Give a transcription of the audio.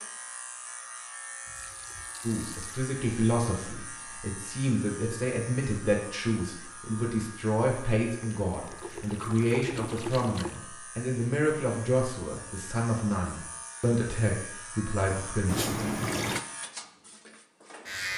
to physical philosophy, it seems that if they admitted that truth, it would destroy faith in God, in the creation of the firmament, and in the miracle of Joshua, the son of Nun. Don't attack, replied the prince.